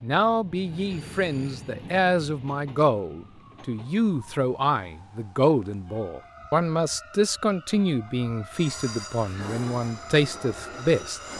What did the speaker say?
Now be ye friends, the heirs of my gold. To you throw I the golden ball. One must discontinue being feasted upon when one tasteth best.